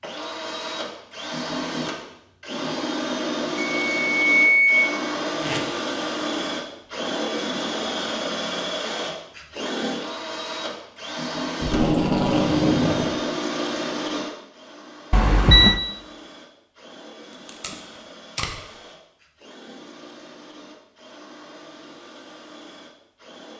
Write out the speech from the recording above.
(no speech)